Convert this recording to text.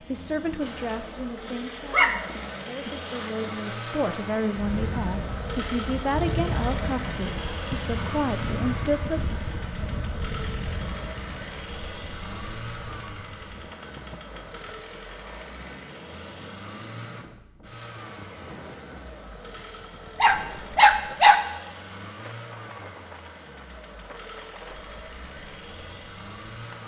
His servant was dressed in the same fashion. It was the word and the sport of everyone they passed. "If you do that again, I'll cuff you," he said quietly and still protected.